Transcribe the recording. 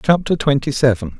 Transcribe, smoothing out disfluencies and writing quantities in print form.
Chapter 27.